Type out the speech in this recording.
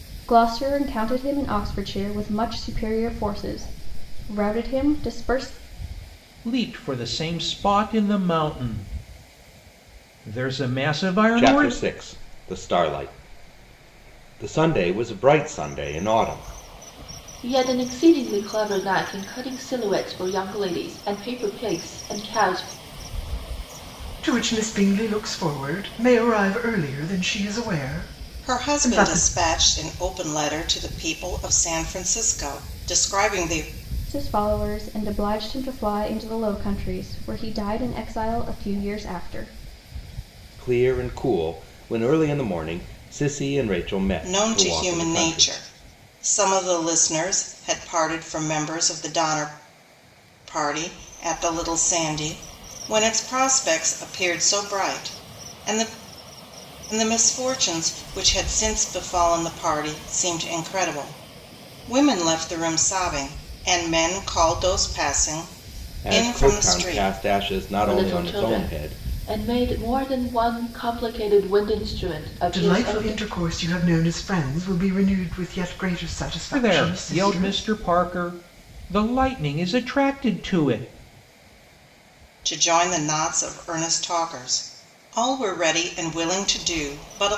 Gloucester encountered him in Oxfordshire with much superior forces, routed him, dispersed, leaped for the same spot in the mountain. There's a massive iron Chapter 6. The Starlight. The Sunday was a bright Sunday in autumn. He had an exceedingly clever knife in cutting silhouettes for young ladies, and paper pigs, and cows, to which Miss Bingley looks forward, may arrive earlier than she is aware. Her husband dispatched an open letter to the people of San Francisco, describing his followers, and obliged him to fly into the Low Countries, where he died in exile a few years after. Clear and cool, when early in the morning, Sissy and Rachel met. Known to human nature. Some of the listeners had parted from members of the Donner Party at the Little Sandy, when its prospects appeared so bright, and the misfortunes which had since befallen the party seemed incredible. Women left the room sobbing, and men called those passing in from the street. Cast ashes not only on its own head, and made more than one complicated wind instrument of delightful intercourse you have known as friends will be renewed with yet greater satisfaction. There, yelled Mr. Parker. The lightning is attracted to it. To join the knots of earnest talkers. All were ready and willing to do, but